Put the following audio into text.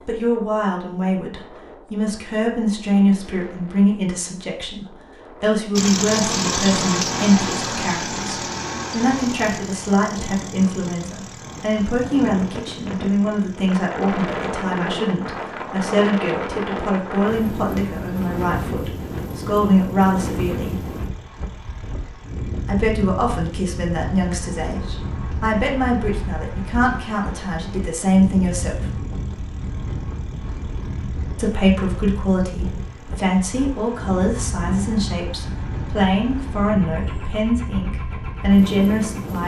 But you are wild and wayward. You must curb and restrain your spirit and bring it into subjection, else you will be worse than the person with emptiest of characters. Then I contracted a slight attack of influenza, and in poking around the kitchen and doing one of the things I oughtn't at the time I shouldn't, my servant girl tipped a pot of boiling hot liquor over my right foot, scalding it rather severely. I bet you were often kissed at that youngster's age. I bet my bridge now that you can't count the times you did the same thing yourself. It's a paper of good quality, fancy, all colours, sizes and shapes, plain, foreign note, pens, ink, and a generous supply